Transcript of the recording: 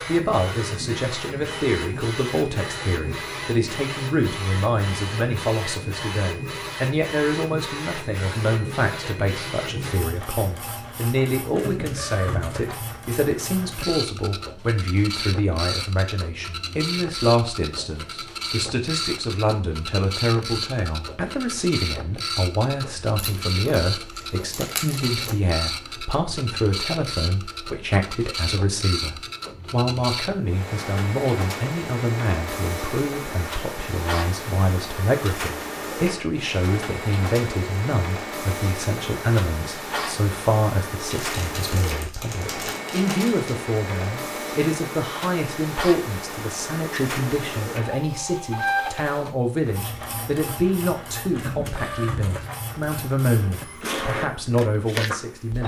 The above is a suggestion of a theory called the vortex theory that is taking root in the minds of many philosophers today, and yet there is almost nothing of known fact to base such a theory upon, and nearly all we can say about it is that it seems plausible when viewed through the eye of imagination. In this last instance, the statistics of London tell a terrible tale. At the receiving end, a wire starting from the earth extended into the air, passing through a telephone which acted as a receiver. While Marconi has done more than any other man to improve and popularise wireless telegraphy, history shows that he invented none of the essential elements so far as the system has been made public. In view of the foregoing, it is of the highest importance to the sanitary condition of any city, town or village that it be not too compactly built. Amount of ammonia, perhaps not over 160 mm.